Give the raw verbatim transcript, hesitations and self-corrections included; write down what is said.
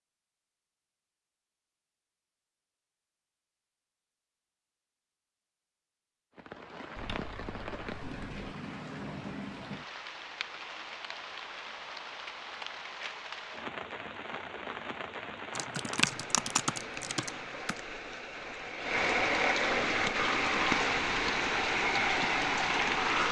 (no speech)